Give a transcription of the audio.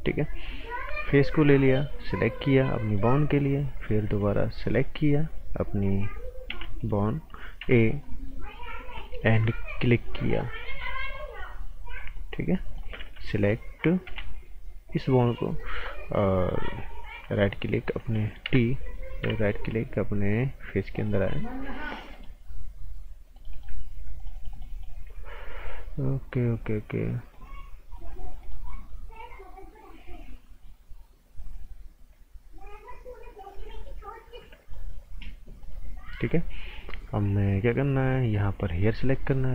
ठीक है। फेस को ले लिया, सिलेक्ट किया अपनी बॉन्ड के लिए, फिर दोबारा सिलेक्ट किया अपनी बॉन्ड ए एंड क्लिक किया, ठीक है। सिलेक्ट इस बॉन्ड को, राइट क्लिक अपने टी, राइट क्लिक अपने फेस के अंदर आए, ओके ओके ओके, ठीक है। अब मैं क्या करना है, यहाँ पर हेयर सेलेक्ट करना है।